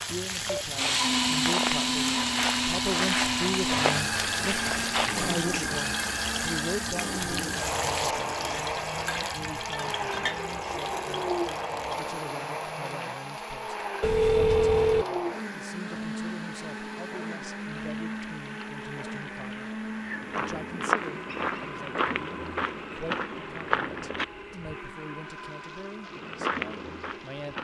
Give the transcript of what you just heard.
Here in the big house, Papa went through the farm, looked at my river. He rode down the river, where he found a which had arrived by that morning's post. He seemed to consider himself hardly less embedded into Mr. Mikado, which I considered, as I told you, quite a compliment. The night before we went to Canterbury, my Aunt